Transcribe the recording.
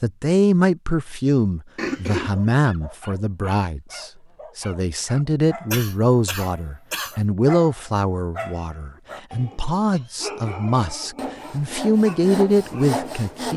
that they might perfume the hammam for the brides. So they scented it with rose water and willow flower water and pods of musk, and fumigated it with